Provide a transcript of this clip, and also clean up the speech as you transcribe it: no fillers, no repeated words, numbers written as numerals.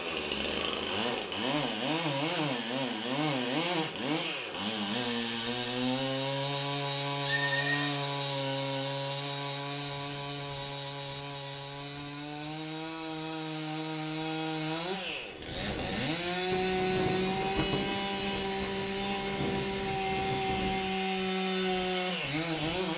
(no speech)